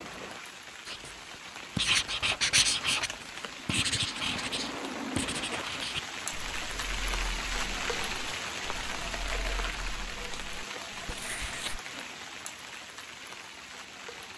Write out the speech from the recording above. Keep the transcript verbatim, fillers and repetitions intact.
(no speech)